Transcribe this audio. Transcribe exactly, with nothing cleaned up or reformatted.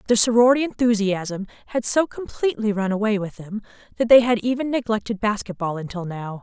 The sorority enthusiasm had so completely run away with them that they had even neglected basketball until now.